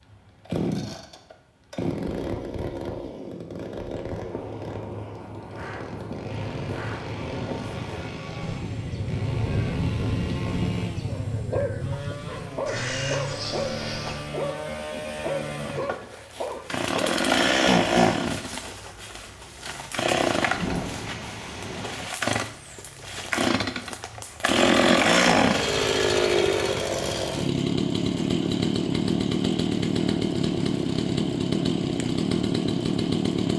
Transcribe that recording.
(no speech)